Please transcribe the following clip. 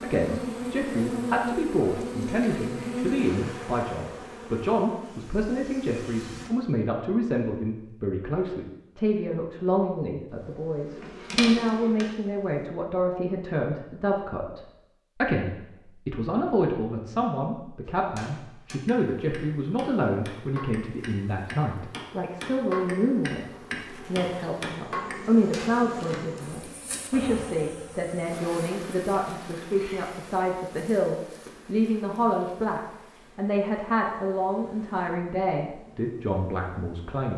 Again, Geoffrey had to be brought from Kennington to the inn by John, but John was personating Geoffrey and was made up to resemble him very closely. Tavia looked longingly at the boys, who now were making their way to what Dorothy had termed the Dovecot. Again, it was unavoidable that someone, the cabman, should know that Geoffrey was not alone when he came to the inn that night. Like silver in the moonlight, Ned helped him up. Only the clouds were visible. We shall see, said Ned, yawning, for the darkness was sweeping up the sides of the hill, leaving the hollows black, and they had had a long and tiring day. Did John Blackmore's claim